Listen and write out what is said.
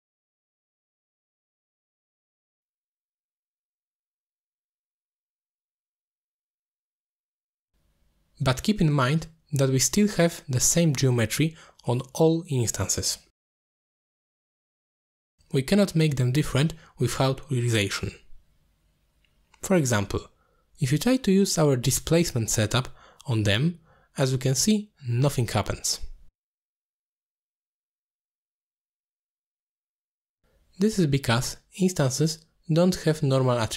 But keep in mind that we still have the same geometry on all instances. We cannot make them different without realization. For example, if you try to use our displacement setup on them, as you can see, nothing happens. This is because instances don't have normal attributes.